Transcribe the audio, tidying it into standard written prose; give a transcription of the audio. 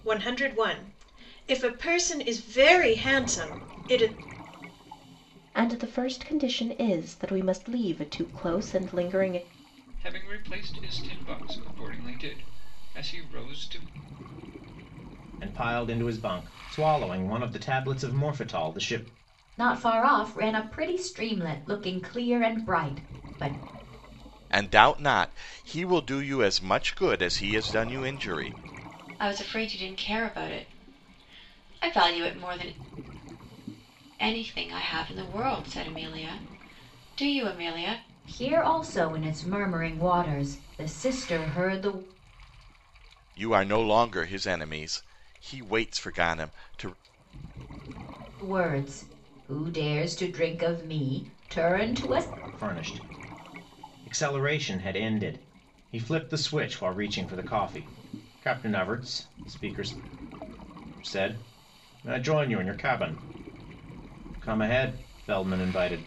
101. If a person is very handsome, And the first condition is that we must leave a too close and lingering... Having replaced his tin box accordingly did, as he rose to... and piled into his bunk, swallowing one of the tablets of Morphital, the ship... Not far off ran a pretty streamlet, looking clear and bright, but... And doubt not, he will do you as much good as he has done you injury. I was afraid you didn't care about it. I value it more than anything I have in the world, said Amelia. Do you, Amelia? Here also in its murmuring waters, the sister heard the... You are no longer his enemies. He waits for Ganem to... Words. Who dares to drink of me, turn to us... Furnished. Acceleration had ended. He flipped the switch while reaching for the coffee. Captain Everts, the speaker said, "May I join you in your cabin?" "Come ahead," Feldman invited.